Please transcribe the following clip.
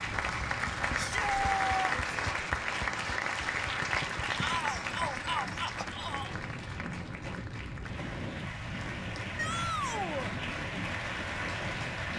(no speech)